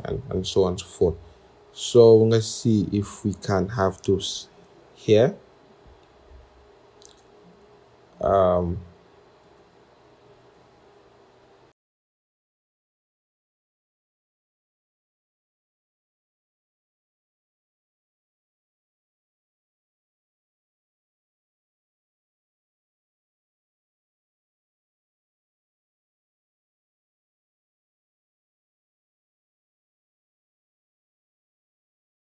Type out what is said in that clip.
and so on and so forth. So let's see if we can have those here.